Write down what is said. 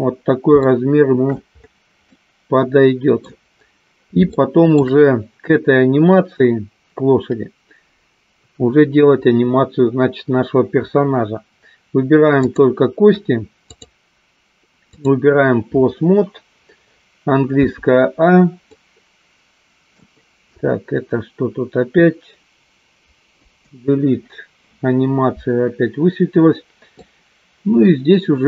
Вот такой размер ему подойдет. И потом уже к этой анимации, к лошади, уже делать анимацию, значит, нашего персонажа. Выбираем только кости. Выбираем POS-мод. Английская А. Так, это что тут опять? Delete. Анимация опять высветилась. Ну и здесь уже